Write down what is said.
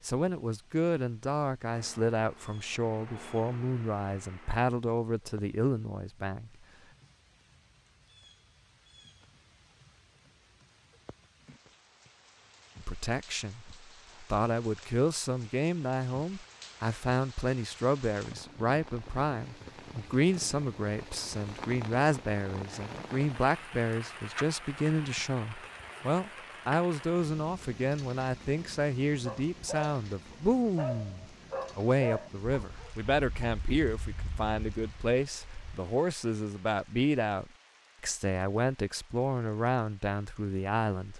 So when it was good and dark, I slid out from shore before moonrise and paddled over to the Illinois bank. Protection. Thought I would kill some game nigh home. I found plenty strawberries, ripe and prime, and green summer grapes, and green raspberries, and green blackberries was just beginning to show. Well, I was dozing off again when I thinks I hears a deep sound of boom away up the river. We better camp here if we can find a good place. The horses is about beat out. Next day I went exploring around down through the island.